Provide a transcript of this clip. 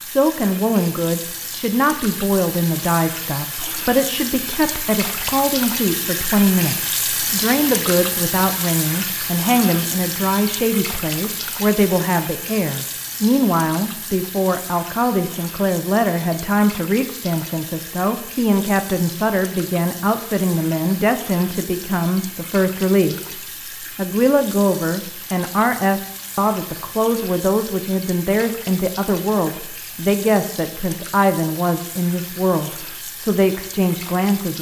Silk and woolen goods should not be boiled in the dyed stuff, but it should be kept at a scalding heat for 20 minutes. Drain the goods without wringing and hang them in a dry, shady place where they will have the air. Meanwhile, before Alcalde Sinclair's letter had time to reach San Francisco, he and Captain Sutter began outfitting the men destined to become the First Relief. Aguila Glover and R.S. saw that the clothes were those which had been theirs in the other world. They guessed that Prince Ivan was in this world, so they exchanged glances